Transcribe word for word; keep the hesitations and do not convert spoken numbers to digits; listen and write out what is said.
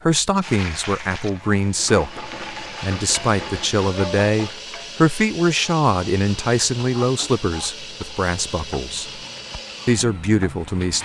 Her stockings were apple green silk, and despite the chill of the day, her feet were shod in enticingly low slippers with brass buckles. These are beautiful to me